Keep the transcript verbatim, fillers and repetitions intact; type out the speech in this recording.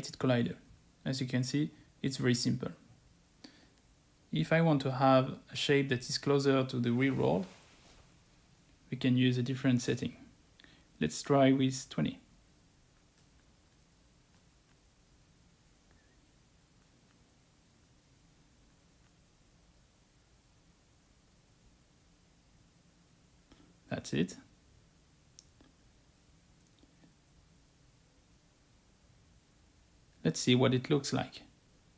collider. As you can see, it's very simple. If I want to have a shape that is closer to the real world, we can use a different setting. Let's try with twenty. That's it. Let's see what it looks like.